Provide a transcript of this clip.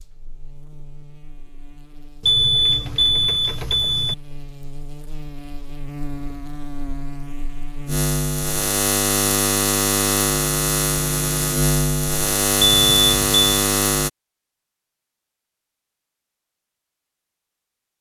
(no speech)